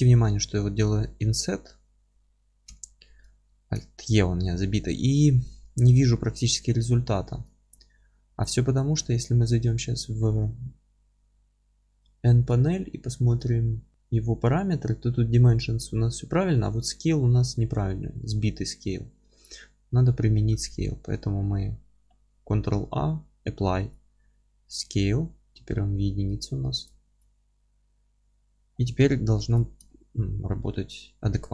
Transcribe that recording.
внимание, что я вот делаю inset. Alt-E у меня забито. И не вижу практически результата. А все потому, что если мы зайдем сейчас в N-панель и посмотрим его параметры, то тут dimensions у нас все правильно, а вот scale у нас неправильно, сбитый scale. Надо применить scale, поэтому мы Ctrl-A, Apply, Scale, теперь он в единице у нас. И теперь должно работать адекватно.